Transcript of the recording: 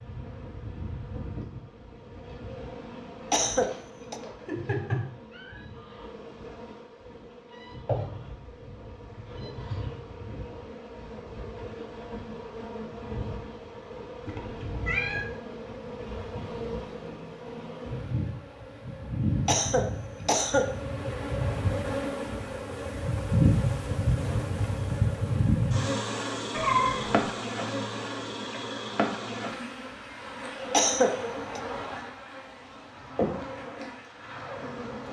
(no speech)